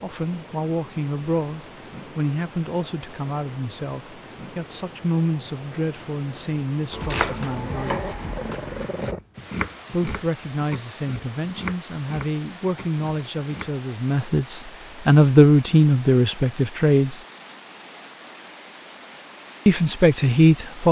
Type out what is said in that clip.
Often, while walking abroad, when he happened also to come out of himself, he had such moments of dreadful, insane mistrust of mankind. Both recognized the same conventions and had a working knowledge of each other's methods and of the routine of their respective trades. Chief Inspector Heat